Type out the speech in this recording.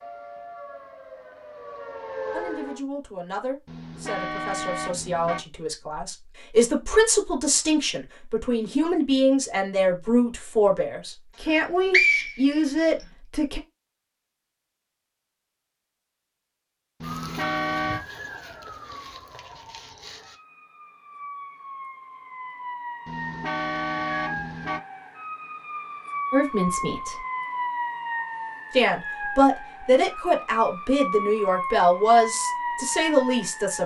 One individual to another, said a professor of sociology to his class, is the principal distinction between human beings and their brute forebears. Can't we use it to... Serve mincemeat. Dan, but that it could outbid the New York Bell was, to say the least, a surprise.